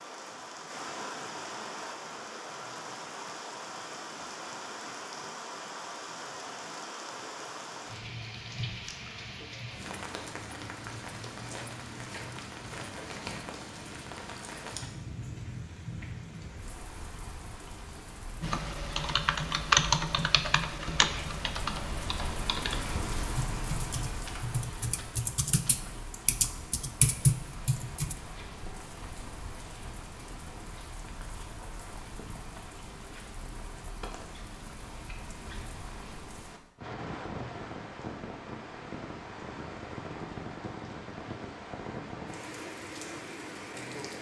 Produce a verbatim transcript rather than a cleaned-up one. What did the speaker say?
(no speech)